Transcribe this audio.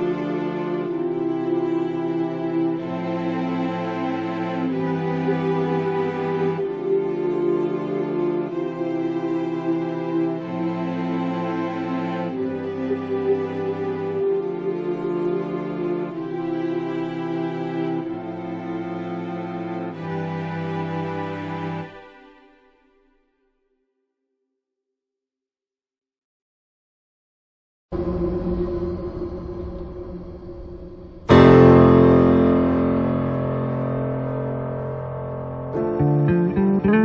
(no speech)